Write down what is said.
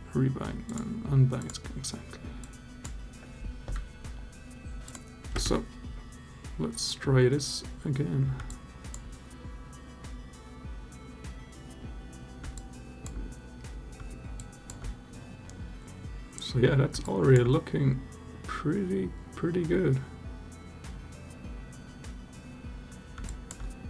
rebind and unbind exactly. So let's try this again. So yeah, that's already looking pretty good.